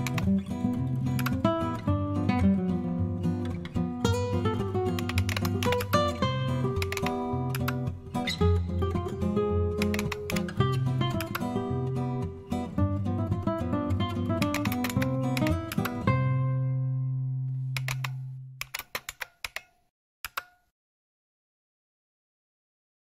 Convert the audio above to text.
(no speech)